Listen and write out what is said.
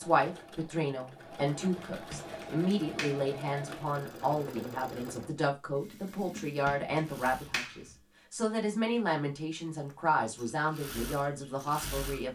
wife, Petronio, and 2 cooks immediately laid hands upon all the inhabitants of the dovecote, the poultry yard, and the rabbit hutches, so that as many lamentations and cries resounded in the yards of the hostelry of